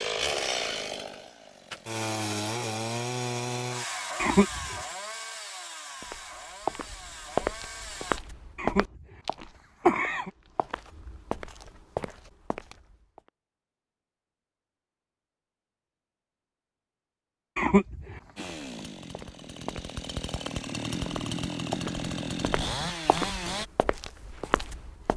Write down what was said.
(no speech)